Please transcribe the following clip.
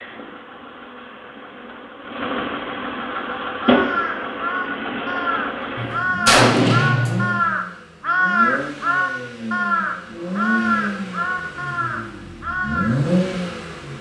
(no speech)